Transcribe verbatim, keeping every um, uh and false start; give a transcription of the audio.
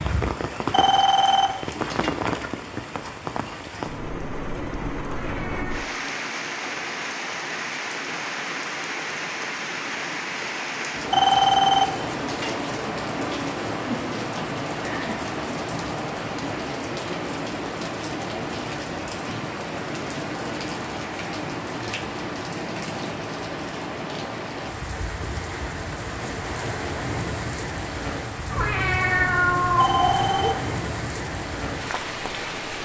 (no speech)